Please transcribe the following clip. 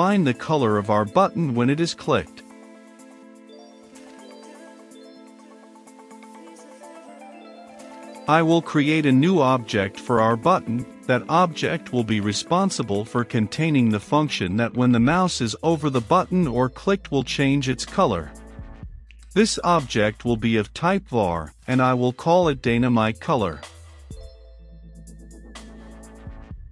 Define the color of our button when it is clicked. I will create a new object for our button. That object will be responsible for containing the function that when the mouse is over the button or clicked will change its color. This object will be of type var, and I will call it dynamicColor.